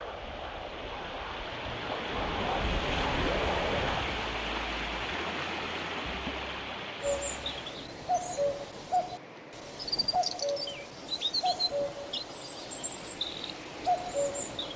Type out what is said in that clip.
(no speech)